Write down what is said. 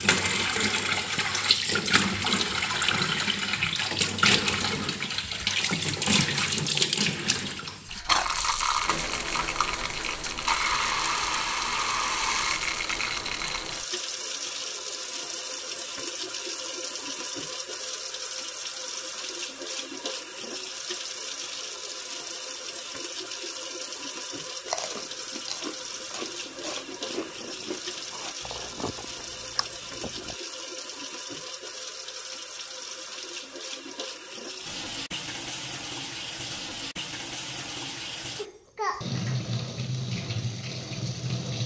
(no speech)